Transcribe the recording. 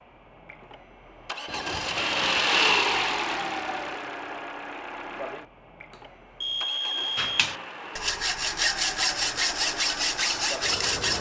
(no speech)